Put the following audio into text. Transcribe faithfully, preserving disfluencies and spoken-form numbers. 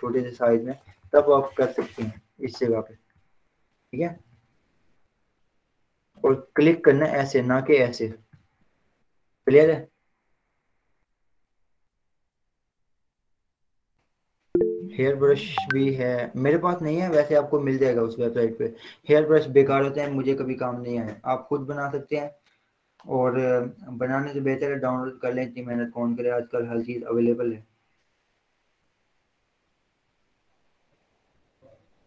छोटे से साइज में, तब आप कर सकते हैं इस जगह पे, ठीक है। और क्लिक करना ऐसे, ना कि ऐसे, क्लियर है। हेयर ब्रश भी है, मेरे पास नहीं है, वैसे आपको मिल जाएगा उस वेबसाइट पे। हेयर ब्रश बेकार होते हैं, मुझे कभी काम नहीं आया, आप खुद बना सकते हैं। और बनाने से बेहतर है डाउनलोड कर लें, इतनी मेहनत कौन करे, आजकल हर चीज़ अवेलेबल है।